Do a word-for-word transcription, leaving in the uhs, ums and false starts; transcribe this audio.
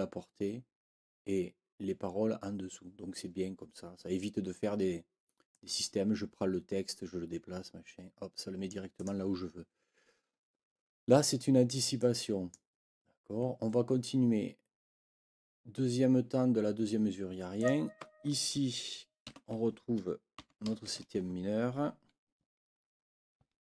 la portée et les paroles en dessous. Donc c'est bien comme ça. Ça évite de faire des, des systèmes. Je prends le texte, je le déplace, machin. Hop, ça le met directement là où je veux. Là, c'est une anticipation. D'accord. On va continuer. Deuxième temps de la deuxième mesure, il n'y a rien. Ici, on retrouve notre septième mineur.